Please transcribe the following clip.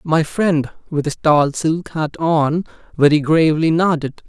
My friend, with his tall silk hat on, very gravely nodded.